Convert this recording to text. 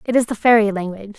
It is the fairy language.